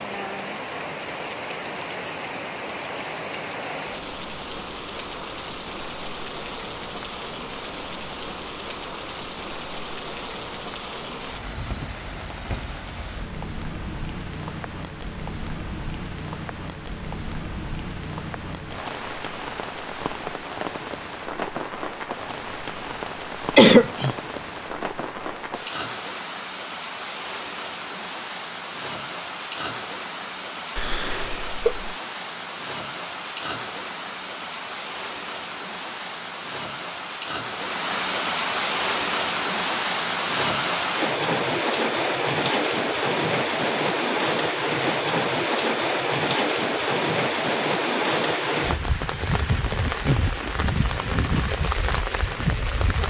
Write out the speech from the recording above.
Yeah.